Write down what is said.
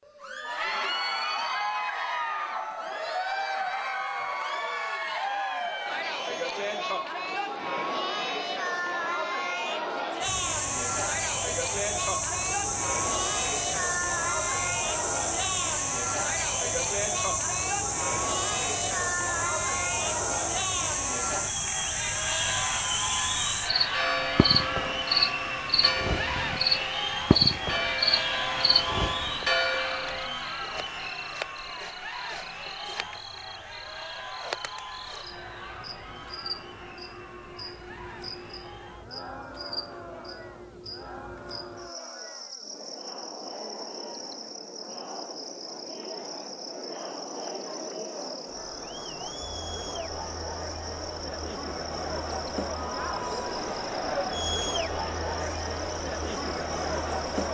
(no speech)